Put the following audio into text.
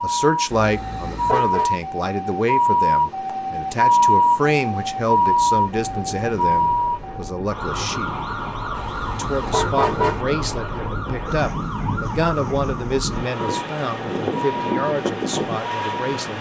A searchlight on the front of the tank lighted the way for them, and attached to a frame which held it some distance ahead of them was a luckless sheep. Toward the spot where the bracelet had been picked up, the gun of one of the missing men was found within 50 yards of the spot where the bracelet